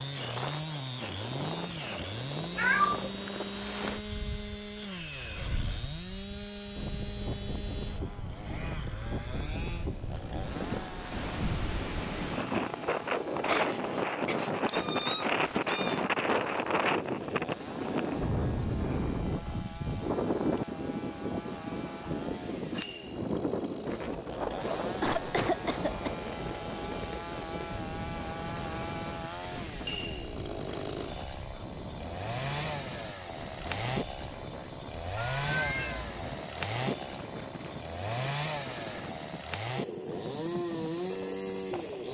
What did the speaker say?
(no speech)